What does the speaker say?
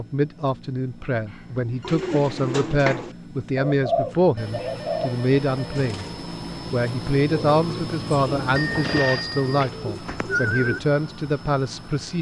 mid-afternoon prayer when he took horse and repaired with the emirs before him to the Maidan plain, where he played at arms with his father and his lords till nightfall, when he returned to the palace preceding